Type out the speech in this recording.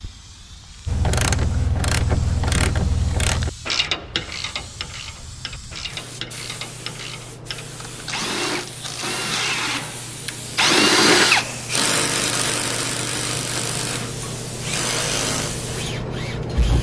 (no speech)